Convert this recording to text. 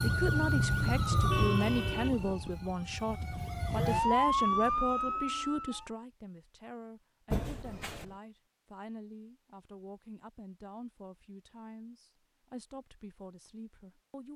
They could not expect to kill many cannibals with one shot, but the Flash and Report would be sure to strike them with terror and put them to flight. Finally, after walking up and down for a few times, I stopped before the sleeper. "Oh, you